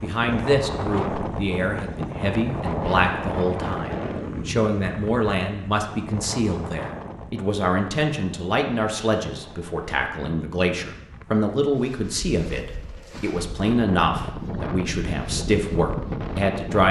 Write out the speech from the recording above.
Behind this group, the air had been heavy and black the whole time, showing that more land must be concealed there. It was our intention to lighten our sledges before tackling the glacier. From the little we could see of it, it was plain enough that we should have stiff work. We had to drive